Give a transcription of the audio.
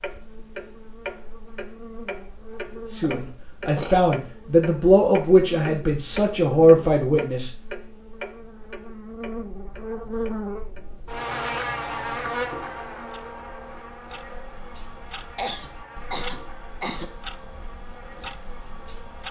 Soon, I found that the blow of which I had been such a horrified witness